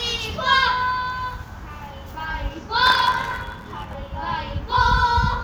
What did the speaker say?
(no speech)